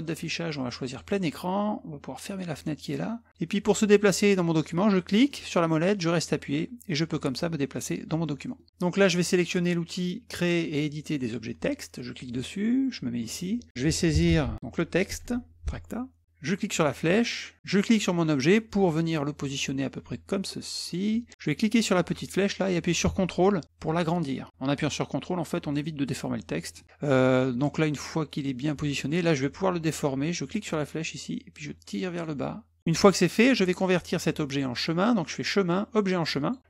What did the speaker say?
d'affichage, on va choisir plein écran, on va pouvoir fermer la fenêtre qui est là, et puis pour se déplacer dans mon document, je clique sur la molette, je reste appuyé, et je peux comme ça me déplacer dans mon document. Donc là je vais sélectionner l'outil créer et éditer des objets de texte, je clique dessus, je me mets ici, je vais saisir donc le texte, Tracta, je clique sur la flèche, je clique sur mon objet pour venir le positionner à peu près comme ceci. Je vais cliquer sur la petite flèche là et appuyer sur CTRL pour l'agrandir. En appuyant sur CTRL, en fait, on évite de déformer le texte. Donc là, une fois qu'il est bien positionné, là, je vais pouvoir le déformer. Je clique sur la flèche ici et puis je tire vers le bas. Une fois que c'est fait, je vais convertir cet objet en chemin, donc je fais chemin, objet en chemin.